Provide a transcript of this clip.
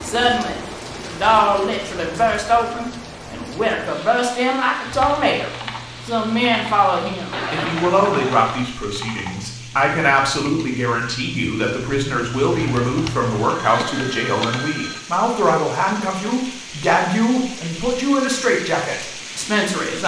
Suddenly, the door literally burst open, and Whitaker burst in like a tornado. Some men followed him. If you will only drop these proceedings, I can absolutely guarantee you that the prisoners will be removed from the workhouse to the jail in a week. Mouth, or I will handcuff you, gag you, and put you in a straitjacket. Spencer is